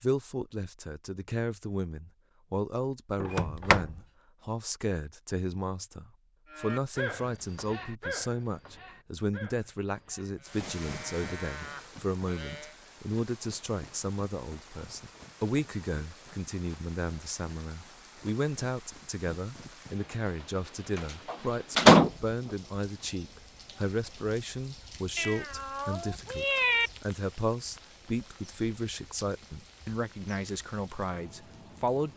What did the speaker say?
Villefort left her to the care of the women, while old Barrois ran, half scared, to his master. For nothing frightens old people so much as when death relaxes its vigilance over them for a moment in order to strike some other old person. "A week ago," continued Madame de Saint-Méran, "we went out together in the carriage after dinner. Bright spot burned in either cheek. Her respiration was short and difficult, and her pulse beat with feverish excitement." And recognizes Colonel Pride's, followed